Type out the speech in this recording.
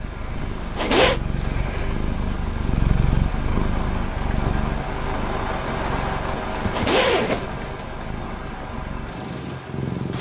(no speech)